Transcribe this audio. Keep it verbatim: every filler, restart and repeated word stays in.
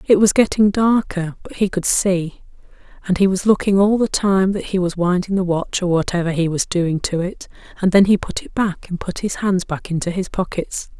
It was getting darker, but he could see, and he was looking all the time that he was winding the watch or whatever he was doing to it, and then he put it back and put his hands back into his pockets.